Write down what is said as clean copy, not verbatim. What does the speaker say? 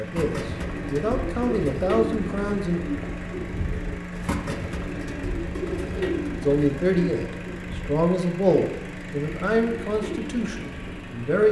Without counting 1,000 crowns in people. It's only 38, strong as a bull, with an iron constitution, and very